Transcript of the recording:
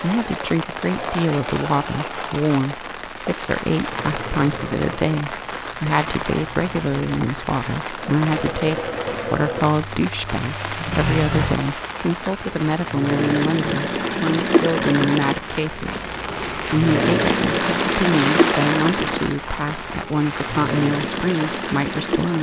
You had to drink a great deal of the water, warm, 6 or 8 half pints of it a day. I had to bathe regularly in this water, and I had to take what are called douche baths every other day. Consulted a medical man in London, one skilled in rheumatic cases, and he gave us his opinion that a month or 2 passed at one of the Continental springs might restore me.